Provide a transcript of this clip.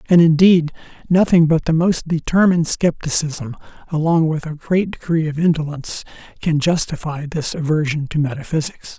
and indeed nothing but the most determined skepticism, along with a great degree of indolence, can justify this aversion to metaphysics.